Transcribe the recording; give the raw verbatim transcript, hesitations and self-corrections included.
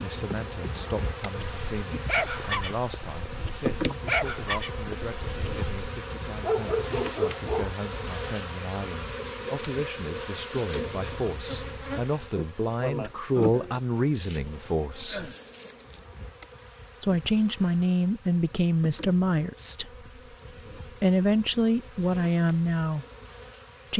Mister Manton stopped coming to see me, and the last time, he said he thought of asking the director to give me a fifty pound note so I could go home to my friends in Ireland. Opposition is destroyed by force, an often blind, cruel, unreasoning force. So I changed my name and became Mister Myers, and eventually what I am now.